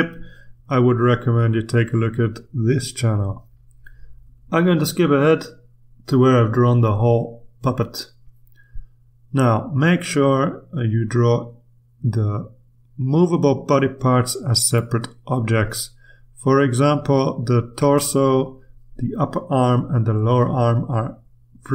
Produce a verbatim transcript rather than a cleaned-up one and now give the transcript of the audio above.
I would recommend you take a look at this channel. I'm going to skip ahead to where I've drawn the whole puppet. Now, make sure you draw the movable body parts as separate objects. For example, the torso, the upper arm and the lower arm are